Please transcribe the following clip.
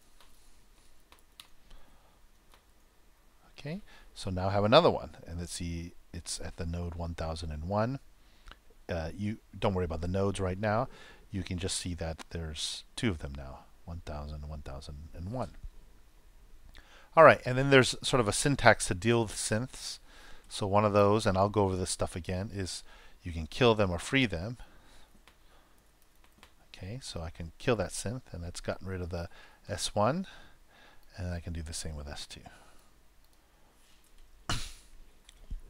Okay, so now I have another one, and let's see, it's at the node 1001. You don't worry about the nodes right now. You can just see that there's two of them now, 1000 and 1001. All right, and then there's sort of a syntax to deal with synths. So one of those, and I'll go over this stuff again, is you can kill them or free them. Okay, so I can kill that synth, and that's gotten rid of the S1, and I can do the same with S2.